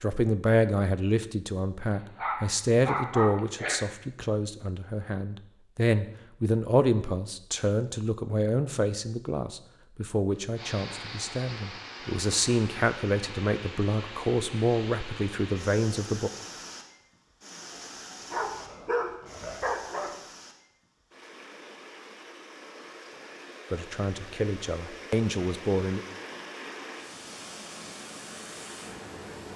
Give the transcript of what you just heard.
Dropping the bag I had lifted to unpack, I stared at the door which had softly closed under her hand. Then, with an odd impulse, turned to look at my own face in the glass, before which I chanced to be standing. It was a scene calculated to make the blood course more rapidly through the veins of the body. But are trying to kill each other. Angel was born in